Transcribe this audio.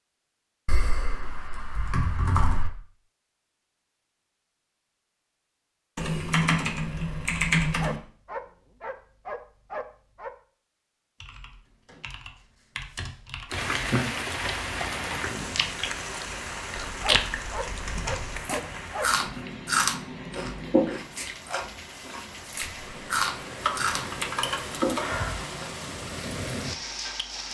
(no speech)